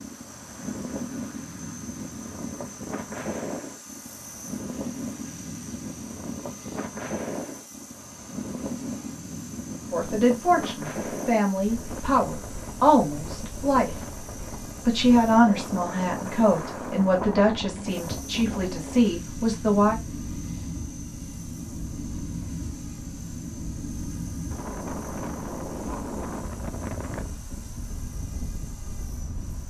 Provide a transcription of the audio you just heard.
Forfeited fortune, family, power, almost life. But she had on her small hat and coat, and what the Duchess seemed chiefly to see was the watch.